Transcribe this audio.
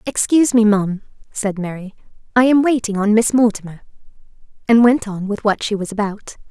"Excuse me, Mum," said Mary. "I am waiting on Miss Mortimer," and went on with what she was about.